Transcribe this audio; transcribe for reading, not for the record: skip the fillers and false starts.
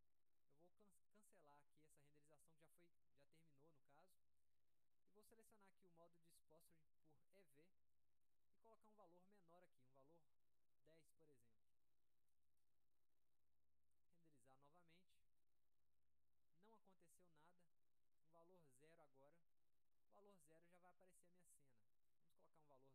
Eu vou cancelar aqui essa renderização que já terminou no caso. E vou selecionar aqui o modo de exposure por EV e colocar um valor menor aqui, um valor 10 por exemplo. Renderizar novamente. Não aconteceu nada. Um valor 0 agora. O valor 0 já vai aparecer a minha cena. Vamos colocar um valor